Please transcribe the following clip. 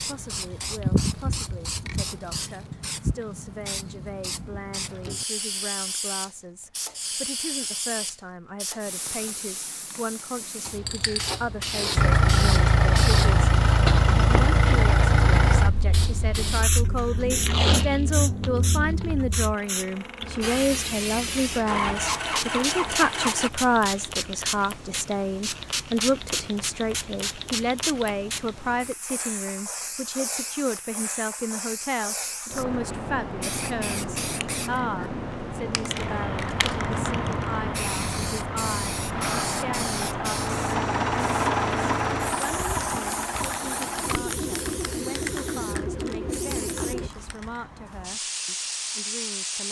Possibly it will, possibly, said the doctor, still surveying Gervais blandly through his round glasses. But it isn't the first time I have heard of painters who unconsciously produce other faces than those of their figures. Subject, she said a trifle coldly. Denzel, you will find me in the drawing room. She raised her lovely brows with a little touch of surprise that was half disdain, and looked at him straightly. He led the way to a private sitting room which he had secured for himself in the hotel at almost fabulous terms. "Ah," said Mr. Barrett, putting his simple eyeglass in his eye and staring it up and went so far as to make a very gracious remark to her, and rings to